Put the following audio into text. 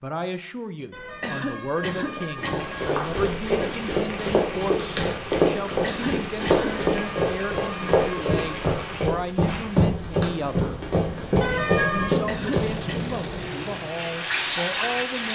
But I assure you, on the word of a king, whenever you contend any force shall proceed against them in fair and equal way, for I never meant any other. Himself advanced alone through the hall, while all the men